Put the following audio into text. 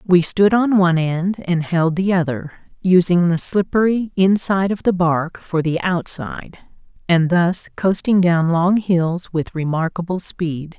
We stood on one end and held the other, using the slippery inside of the bark for the outside, and thus coasting down long hills with remarkable speed.